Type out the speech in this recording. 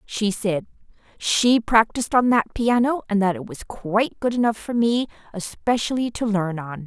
She said she practiced on that piano and that it was quite good enough for me, especially to learn on.